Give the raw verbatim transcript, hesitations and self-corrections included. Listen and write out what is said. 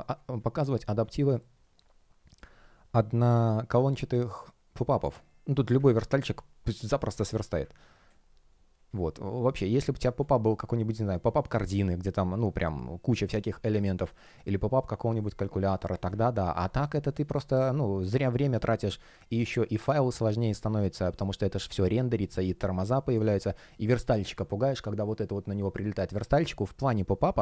показывать адаптивы одноколончатых попапов. Ну, тут любой верстальщик запросто сверстает. Вот. Вообще, если бы у тебя попап был какой-нибудь, не знаю, попап картины, где там, ну, прям куча всяких элементов, или попап какого-нибудь калькулятора, тогда да. А так это ты просто, ну, зря время тратишь, и еще и файлы сложнее становятся, потому что это же все рендерится, и тормоза появляются, и верстальщика пугаешь, когда вот это вот на него прилетает. Верстальщику в плане попапа